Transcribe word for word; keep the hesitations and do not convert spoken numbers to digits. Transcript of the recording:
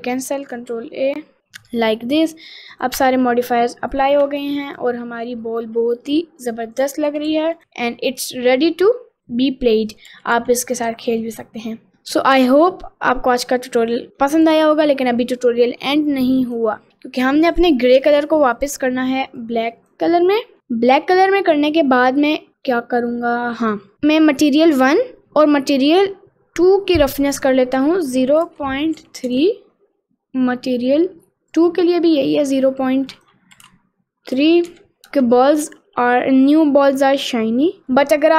Cancel control A like this. अब सारे modifiers apply हो गए हैं और हमारी बॉल बहुत ही ज़बरदस्त लग रही है and it's ready to be played. आप इसके साथ खेल भी सकते हैं। सो आई होप आपको आज का ट्यूटोरियल पसंद आया होगा, लेकिन अभी ट्यूटोरियल एंड नहीं हुआ क्योंकि हमने अपने ग्रे कलर को वापस करना है ब्लैक कलर में। ब्लैक कलर में करने के बाद मैं क्या करूँगा, हाँ मैं मटेरियल वन और मटेरियल टू की रफनेस कर लेता हूँ zero point three. Material to के लिए भी यही है ज़ीरो पॉइंट थ्री के balls are new balls are shiny. But अगर